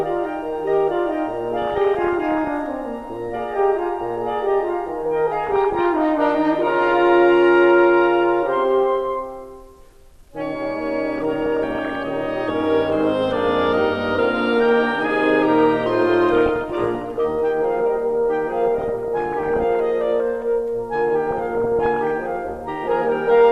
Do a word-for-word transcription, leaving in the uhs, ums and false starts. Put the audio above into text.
(no speech)